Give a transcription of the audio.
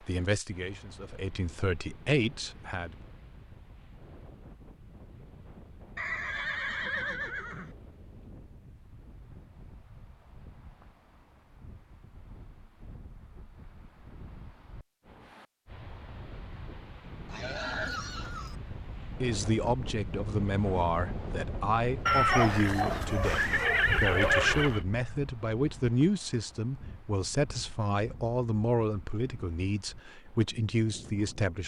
The investigations of 1838 had is the object of the memoir that I offer you today, wherein to show the method by which the new system will satisfy all the moral and political needs which induced the establishment